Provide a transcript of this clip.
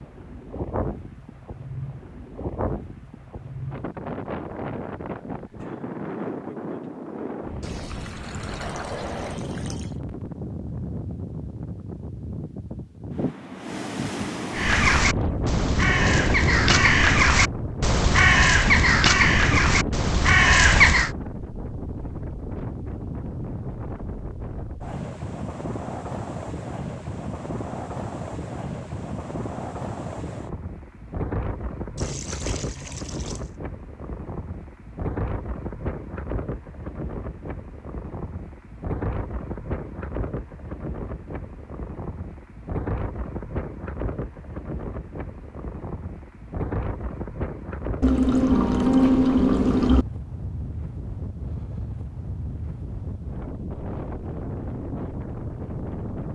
(no speech)